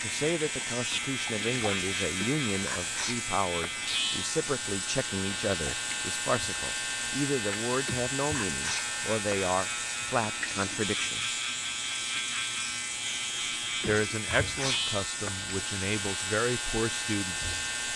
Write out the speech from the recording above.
To say that the Constitution of England is a union of three powers, reciprocally checking each other, is farcical. Either the words have no meaning, or they are flat contradictions. There is an excellent custom which enables very poor students